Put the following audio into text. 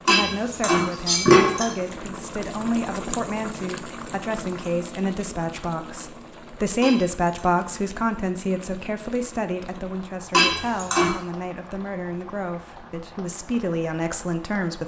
He had no servant with him, and his luggage consisted only of a portmanteau, a dressing-case, and a dispatch-box. The same dispatch-box whose contents he had so carefully studied at the Winchester Hotel on the night of the murder in the Grove. Who was speedily on excellent terms with